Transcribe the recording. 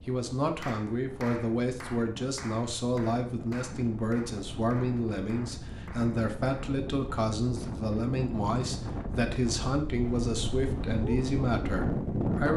He was not hungry, for the wastes were just now so alive with nesting birds and swarming lemmings, and their fat little cousins, the lemming mice, that his hunting was a swift and easy matter.